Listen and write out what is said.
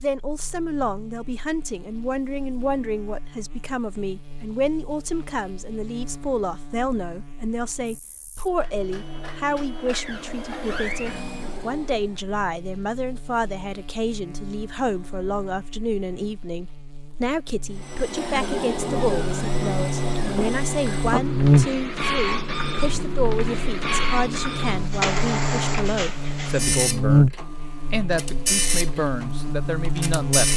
Then all summer long they'll be hunting and wondering what has become of me, and when the autumn comes and the leaves fall off, they'll know, and they'll say, "Poor Ellie, how we wish we treated her better." One day in July, their mother and father had occasion to leave home for a long afternoon and evening. "Now, Kitty, put your back against the wall," said Lois, "and when I say 1, 2, 3, push the door with your feet as hard as you can while we push below," said the Golden Bird, "and that the goose may burn, so that there may be none left